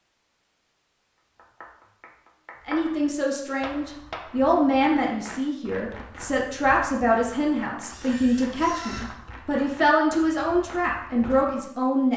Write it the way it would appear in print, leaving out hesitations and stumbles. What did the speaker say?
Anything so strange? The old man that you see here set traps about his hen house, thinking to catch me, but he fell into his own trap and broke his own neck.